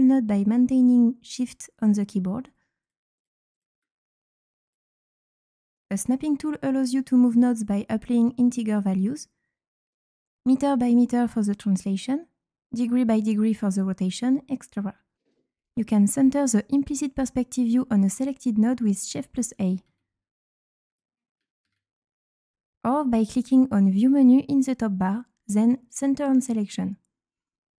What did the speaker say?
not by maintaining Shift on the keyboard. A snapping tool allows you to move notes by applying integer values, meter by meter for the translation, degree by degree for the rotation, etc. You can center the implicit perspective view on a selected node with Shift+A, or by clicking on View menu in the top bar, then Center on Selection.